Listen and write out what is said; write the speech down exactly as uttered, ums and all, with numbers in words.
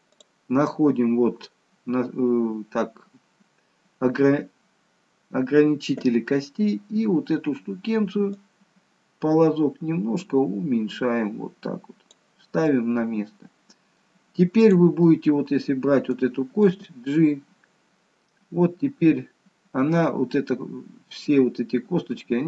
находим вот на, э, так, огр... ограничители костей и вот эту штукенцию, полозок немножко уменьшаем вот так вот, ставим на место. Теперь вы будете, вот если брать вот эту кость G, вот теперь она, вот это, все вот эти косточки, они